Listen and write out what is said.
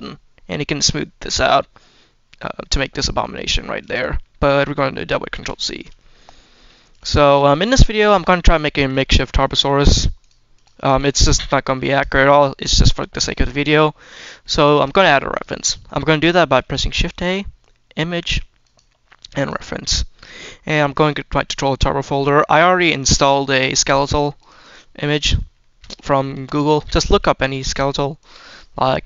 button, and you can smooth this out to make this abomination right there. But we're going to double Control C. So in this video, I'm going to try to make a makeshift Tarbosaurus. It's just not going to be accurate at all. It's just for the sake of the video. So I'm going to add a reference. I'm going to do that by pressing Shift-A, Image, and Reference. And I'm going to my Tutorial Turbo folder. I already installed a skeletal image from Google. Just look up any skeletal, like